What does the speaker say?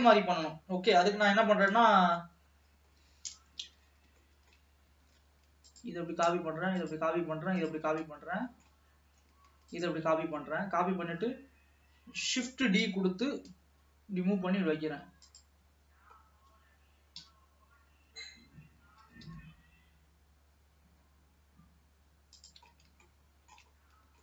மாதிரி பண்ணணும். ஓகே, அதுக்கு நான் என்ன பண்றேன்னா இதை அப்படி காப்பி பண்றேன், இதை அப்படி காப்பி பண்றேன், இதை அப்படி காப்பி பண்றேன், இதை அப்படி காப்பி பண்றேன். காப்பி பண்ணிட்டு ஷிஃப்ட் டி கொடுத்து ரிமூவ் பண்ணி வைக்கிறேன்.